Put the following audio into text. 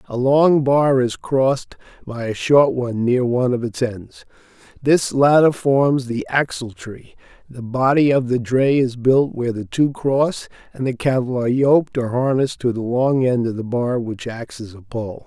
A long bar is crossed by a short one near one of its ends. This latter forms the axle tree. The body of the dray is built where the two cross, and the cattle are yoked or harnessed to the long end of the bar, which acts as a pole.